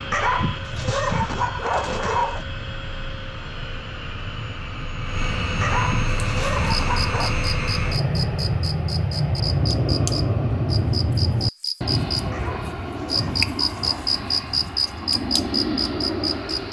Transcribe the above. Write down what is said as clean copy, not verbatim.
(no speech)